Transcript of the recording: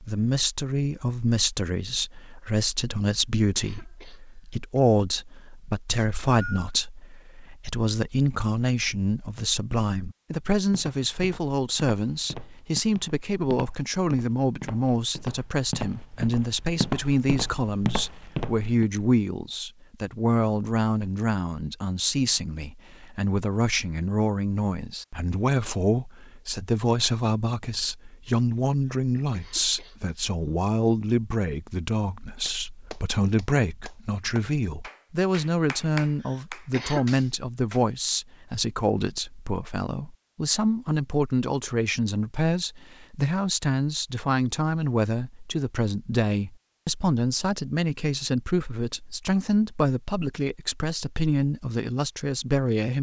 The mystery of mysteries rested on its beauty. It awed, but terrified not. It was the incarnation of the sublime. In the presence of his faithful old servants, he seemed to be capable of controlling the morbid remorse that oppressed him, and in the space between these columns were huge wheels that whirled round and round unceasingly, and with a rushing and roaring noise. "And wherefore," said the voice of our Bacchus, "yon wandering lights that so wildly break the darkness, but only break, not reveal?" There was no return of the torment of the voice, as he called it, poor fellow. With some unimportant alterations and repairs, the house stands, defying time and weather, to the present day. Respondents cited many cases in proof of it, strengthened by the publicly expressed opinion of the illustrious Berryer